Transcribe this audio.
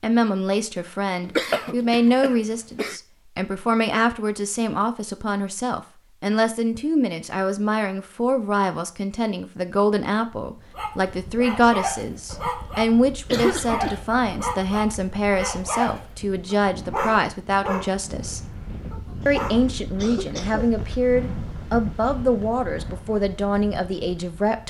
Emma unlaced her friend, who made no resistance, and performing afterwards the same office upon herself. In less than 2 minutes I was miring 4 rivals contending for the golden apple, like the 3 goddesses, and which would have set to defiance the handsome Paris himself to adjudge the prize without injustice. A very ancient region, having appeared above the waters before the dawning of the age of reptiles.